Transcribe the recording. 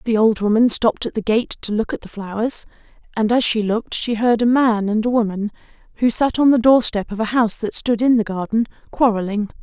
The old woman stopped at the gate to look at the flowers, and as she looked she heard a man and a woman, who sat on the doorstep of a house that stood in the garden, quarrelling.